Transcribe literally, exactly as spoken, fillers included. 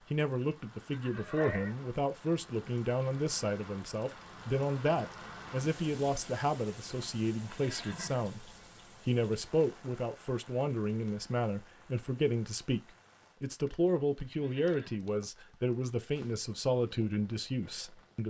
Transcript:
He never looked at the figure before him without first looking down on this side of himself, then on that, as if he had lost the habit of associating place with sound. He never spoke without first wandering in this manner, and forgetting to speak. Its deplorable peculiarity was that it was the faintness of solitude and disuse.